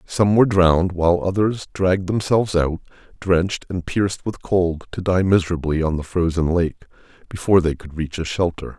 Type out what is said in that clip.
Some were drowned, while others dragged themselves out, drenched and pierced with cold, to die miserably on the frozen lake, before they could reach a shelter.